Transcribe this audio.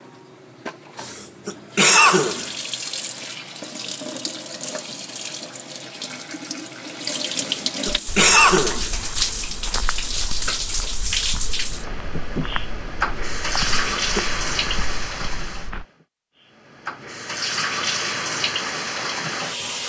(no speech)